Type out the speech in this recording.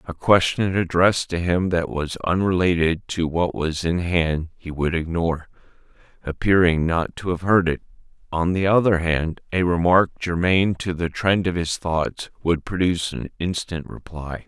A question addressed to him that was unrelated to what was in hand he would ignore, appearing not to have heard it. On the other hand, a remark germane to the trend of his thoughts would produce an instant reply.